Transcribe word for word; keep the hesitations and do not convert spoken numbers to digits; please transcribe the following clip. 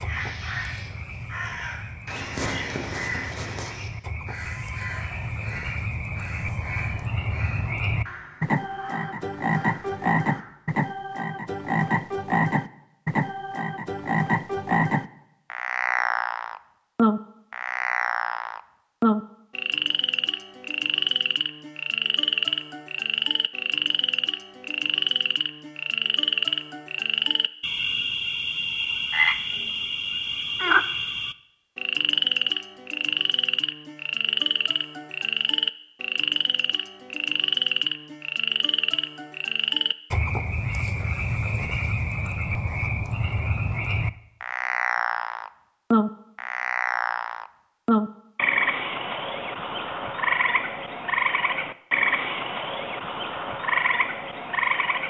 (no speech)